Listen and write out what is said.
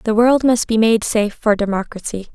The world must be made safe for democracy.